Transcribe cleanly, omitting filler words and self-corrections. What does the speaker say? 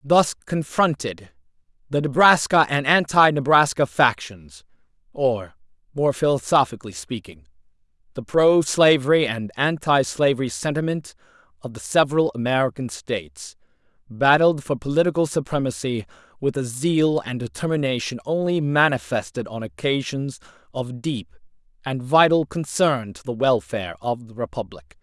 thus confronted the Nebraska and anti-Nebraska factions, or, more philosophically speaking, the pro-slavery and anti-slavery sentiment of the several American states, battled for political supremacy with a zeal and determination only manifested on occasions of deep and vital concern to the welfare of the Republic.